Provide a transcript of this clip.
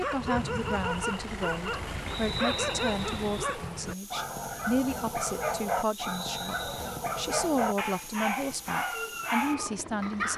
got out of the grounds into the road, where it makes a turn towards the parsonage, nearly opposite to Podgham's shop, she saw Lord Lufton on horseback, and Lucy standing beside